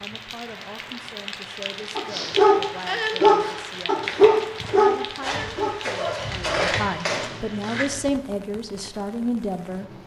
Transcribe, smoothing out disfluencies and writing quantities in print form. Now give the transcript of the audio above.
I'm a part of all concerned to show this growth of wild Seattle. Hi, but now this same Eggers is starting in Denver